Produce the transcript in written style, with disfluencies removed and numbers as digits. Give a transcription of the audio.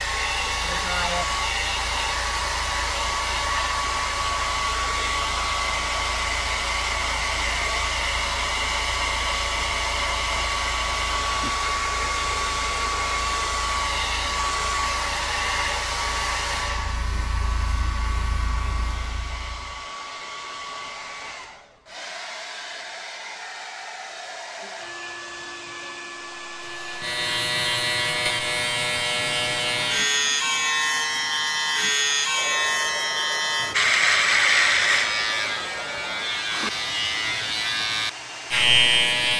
(no speech)